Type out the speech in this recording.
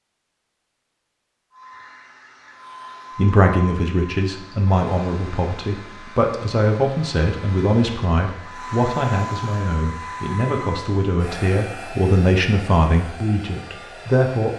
in bragging of his riches and my honourable poverty. But, as I have often said, and with honest pride, what I have is my own. It never cost the widow a tear, or the nation a farthing, or Egypt. Therefore,